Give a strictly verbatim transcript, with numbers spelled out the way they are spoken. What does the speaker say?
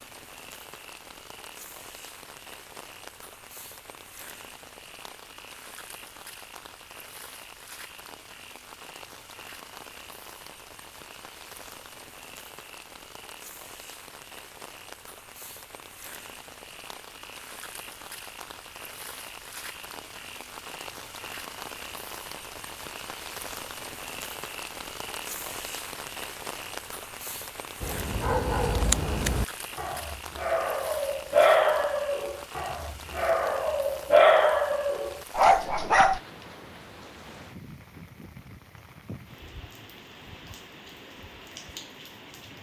(no speech)